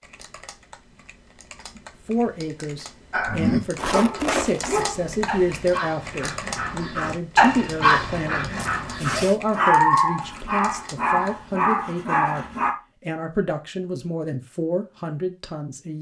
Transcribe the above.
4 acres, and for 26 successive years thereafter, we added to the area planted until our holdings reached past the 500-acre mark, and our production was more than 400 tons a year.